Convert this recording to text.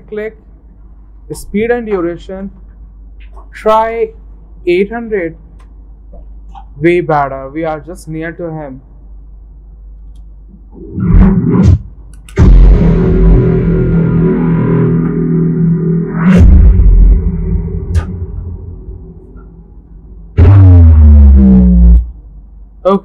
click, speed and duration, try 800, way better. We are just near to him.